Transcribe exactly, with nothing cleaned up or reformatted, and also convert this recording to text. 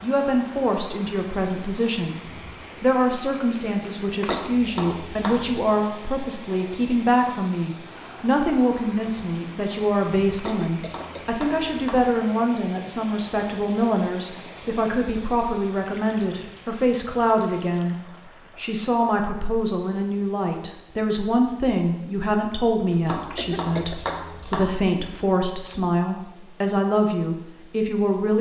You have been forced into your present position. There are circumstances which excuse you, and which you are purposely keeping back from me. Nothing will convince me that you are a base woman. I think I should do better in London at some respectable milliner's, if I could be properly recommended." Her face clouded again. She saw my proposal in a new light. "There is one thing you haven't told me yet," she said, with a faint, forced smile. "As I love you, if you were really